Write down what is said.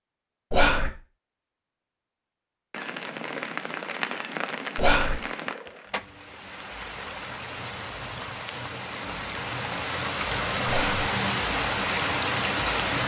(no speech)